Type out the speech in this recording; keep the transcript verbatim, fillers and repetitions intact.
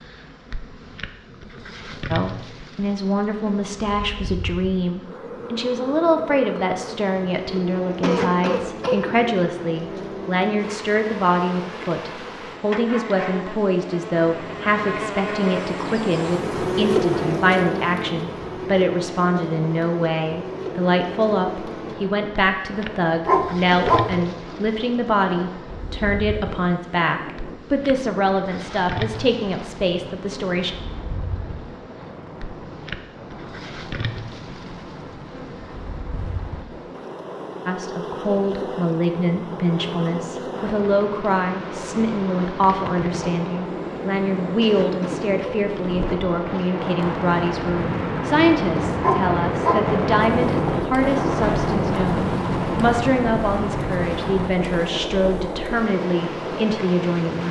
And his wonderful mustache was a dream, and she was a little afraid of that stern yet tender look in his eyes. Incredulously, Lanyard stirred the body with a foot, holding his weapon poised as though half expecting it to quicken with instant and violent action, but it responded in no way. The light full up, he went back to the thug, knelt, and, lifting the body, turned it upon its back. But this irrelevant stuff is taking up space that the story should. Of cold, malignant vengefulness. With a low cry, smitten with awful understanding, Lanyard wheeled and stared fearfully at the door communicating with Roddy's room. Scientists tell us that the diamond is the hardest substance known. Mustering up all his courage, the adventurer strode determinedly into the adjoining room.